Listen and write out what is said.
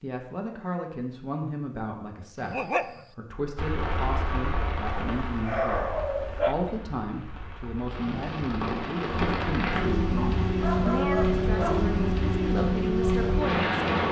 The athletic harlequin swung him about like a sack, or twisted or tossed him like an Indian hair, all the time, to the most maddening degree of his team. The man at the dressing room was busy locating Mr. Porter.